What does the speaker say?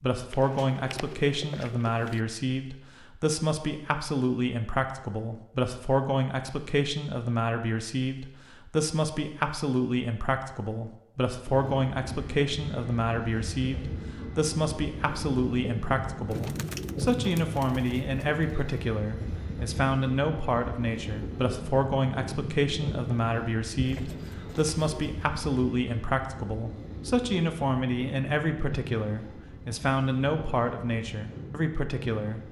But if the foregoing explication of the matter be received, this must be absolutely impracticable. But if the foregoing explication of the matter be received, this must be absolutely impracticable. But if the foregoing explication of the matter be received, this must be absolutely impracticable. Such a uniformity in every particular is found in no part of nature. But if the foregoing explication of the matter be received, this must be absolutely impracticable. Such a uniformity in every particular is found in no part of nature. Every particular